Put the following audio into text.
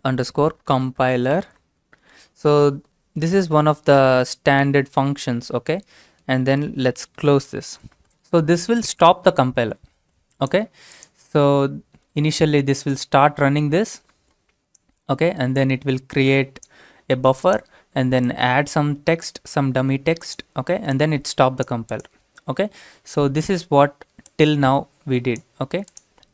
underscore compiler. So this is one of the standard functions, okay, and then let's close this. So this will stop the compiler, okay. So initially this will start running this, okay, and then it will create a buffer and then add some text, some dummy text, okay, and then it stopped the compiler, okay. So this is what till now we did, okay.